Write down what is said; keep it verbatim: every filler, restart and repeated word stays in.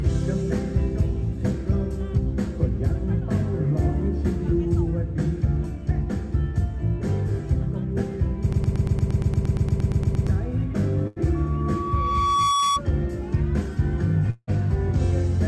(no speech)